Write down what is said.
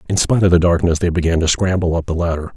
In spite of the darkness, they began to scramble up the ladder.